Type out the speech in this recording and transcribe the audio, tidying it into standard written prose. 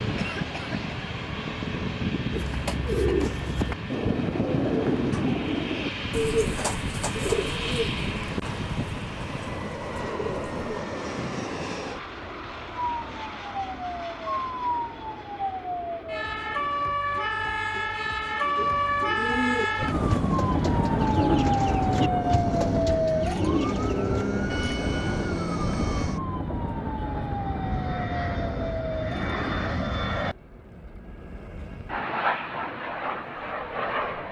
(no speech)